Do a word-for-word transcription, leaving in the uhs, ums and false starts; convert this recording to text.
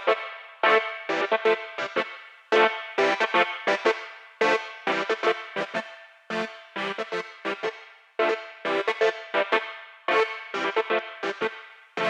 (no speech)